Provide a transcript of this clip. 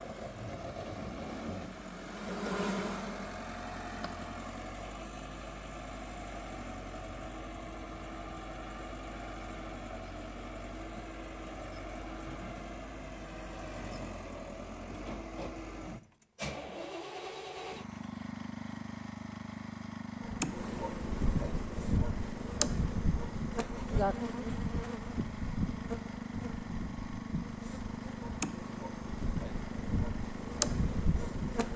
Exactly.